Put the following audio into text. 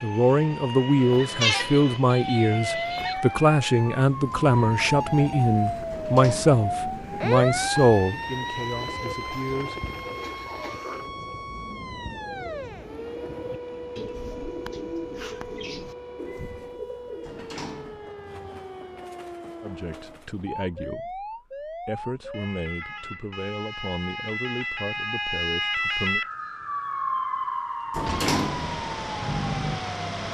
The roaring of the wheels has filled my ears. The clashing and the clamor shut me in. Myself, my soul, in chaos disappears. Subject to the ague. Efforts were made to prevail upon the elderly part of the parish to permit